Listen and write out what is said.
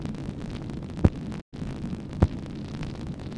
(no speech)